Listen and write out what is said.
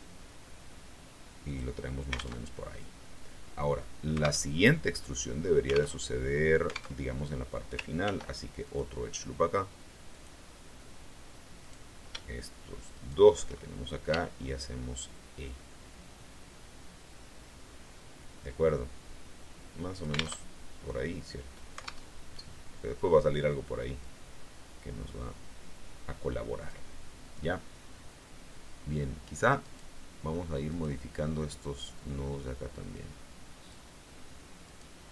y lo traemos más o menos por ahí. Ahora, la siguiente extrusión debería de suceder, digamos, en la parte final, así que otro edge loop acá. Estos dos que tenemos acá y hacemos E. ¿De acuerdo? Más o menos por ahí, ¿cierto? Después va a salir algo por ahí que nos va a colaborar. ¿Ya? Bien, quizá vamos a ir modificando estos nodos de acá también.